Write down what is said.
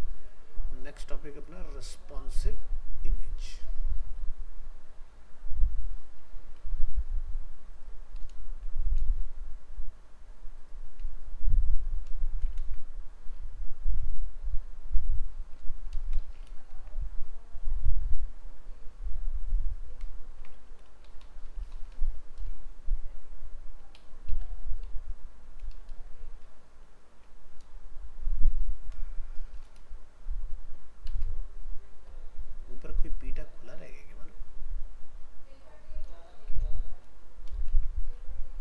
Next topic अपना responsive image.